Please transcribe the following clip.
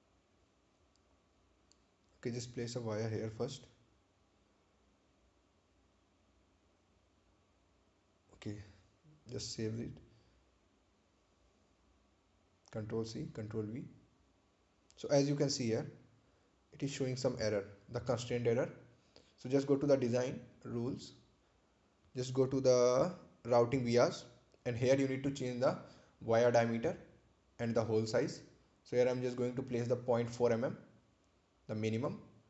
Okay, just place a wire here first. Okay, just save it. Control C, Control V. So as you can see here, it is showing some error, the constraint error. So just go to the design rules, just go to the routing vias, and here you need to change the wire diameter and the hole size. So here I'm just going to place the 0.4 mm, the minimum,